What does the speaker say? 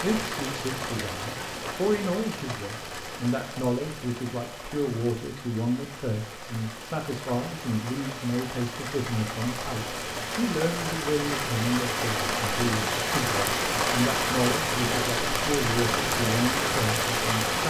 This is life, or in all children, and that knowledge which is like pure water to one that thirsts, and satisfies and leaves no taste of bitterness on palate. He learns to will the thing that thirsts and do and that knowledge which is like pure water to one that thirsts, and